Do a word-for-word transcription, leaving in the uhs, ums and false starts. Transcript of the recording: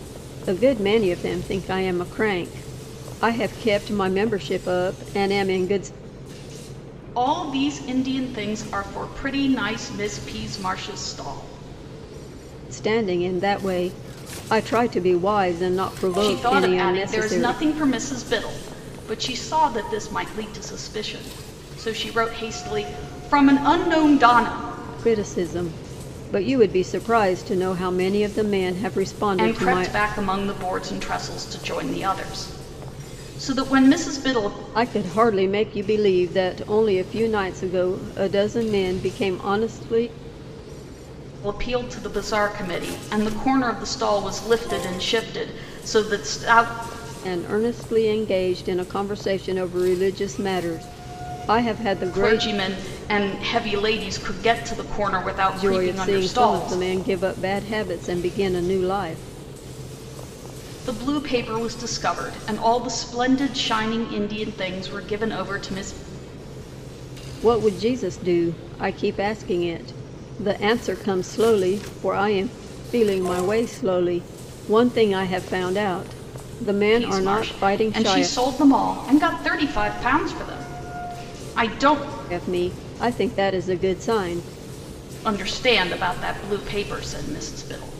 A good many of them think I am a crank. I have kept my membership up and am in good... All these Indian things are for pretty nice Miss Peasmarsh's stall. Standing in that way, I tried to be wise and not provoke she thought any of adding, unnecessary... There is nothing for Missus Biddle, but she saw that this might lead to suspicion. So she wrote hastily, "From an unknown Donna." Criticism. But you would be surprised to know how many of the men have responded and to my... And crept back among the boards and trestles to join the others. So that when Missus Biddle... I could hardly make you believe that only a few nights ago a dozen men became honestly... appealed to the Bazaar Committee, and the corner of the stall was lifted and shifted so that stout... and earnestly engaged in a conversation over religious matters. I have had the great... clergymen and heavy ladies could get to the corner without creeping under stalls. Some of the men give up bad habits and begin a new life. The blue paper was discovered, and all the splendid, shining Indian things were given over to Miss... What would Jesus do? I keep asking it. The answer comes slowly, for I am feeling my way slowly. One thing I have found out. The men are not fighting shy. And she sold them all, and got thirty-five pounds for them. I don't... F me. I think that is a good sign. Understand about that blue paper, said Missus Biddle.